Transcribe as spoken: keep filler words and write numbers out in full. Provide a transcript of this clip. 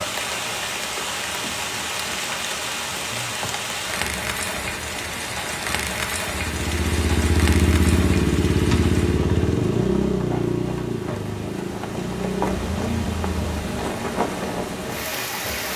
(no speech)